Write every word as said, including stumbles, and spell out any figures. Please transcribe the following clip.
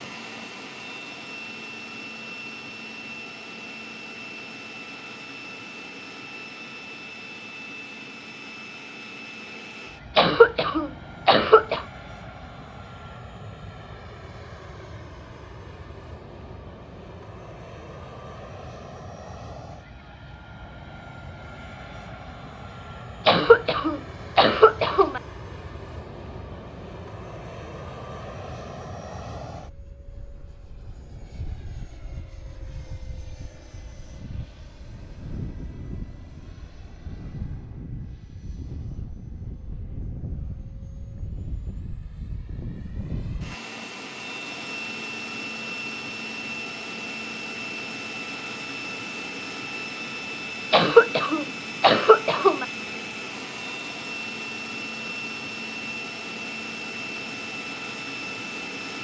(no speech)